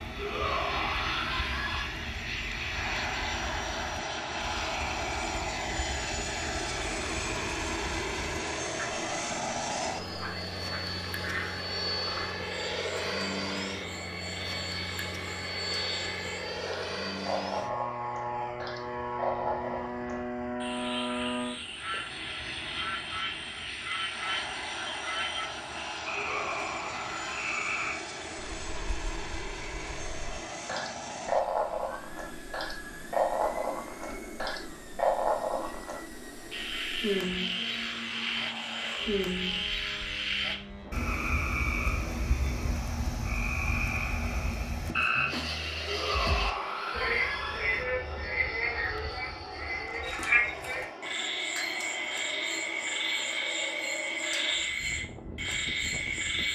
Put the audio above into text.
(no speech)